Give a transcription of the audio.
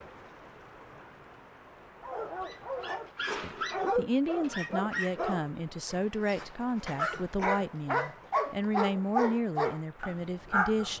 The Indians have not yet come into so direct contact with the white men, and remain more nearly in their primitive condition.